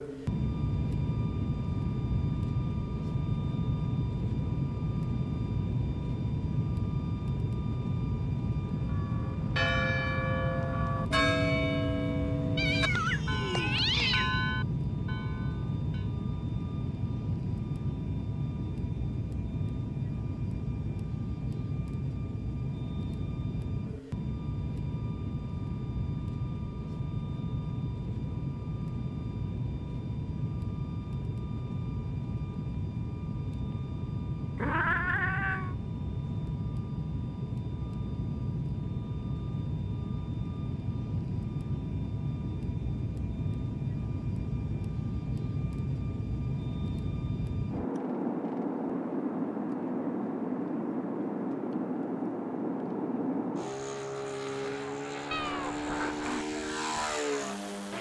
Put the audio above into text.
(no speech)